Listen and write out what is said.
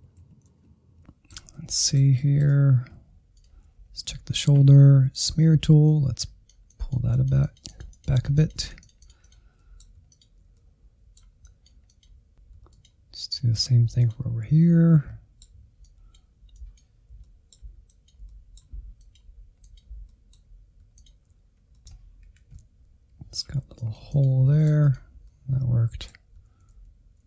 Let's see here. Let's check the shoulder. Smear tool. Let's pull that back a bit. Let's do the same thing for over here. It's got a little hole there. That worked.